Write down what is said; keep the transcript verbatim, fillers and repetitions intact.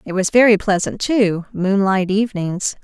It was very pleasant, too, moonlight evenings,